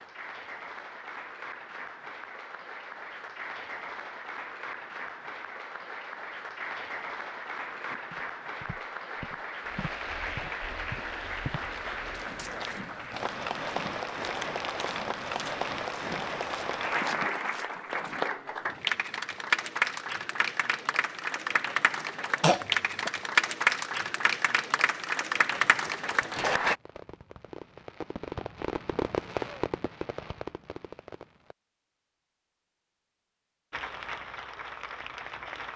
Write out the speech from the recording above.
(no speech)